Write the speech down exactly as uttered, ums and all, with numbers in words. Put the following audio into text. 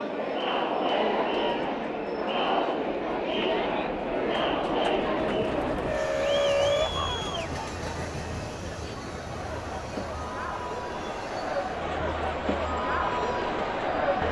(no speech)